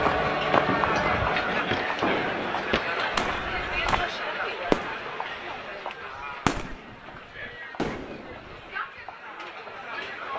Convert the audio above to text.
(no speech)